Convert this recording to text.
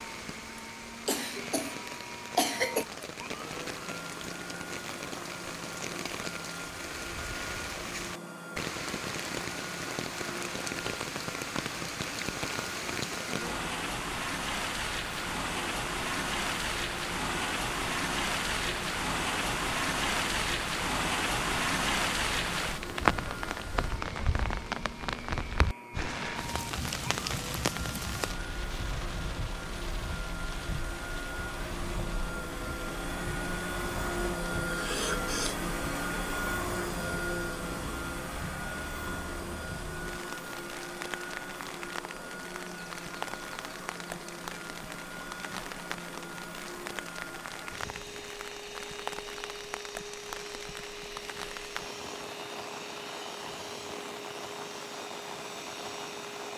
(no speech)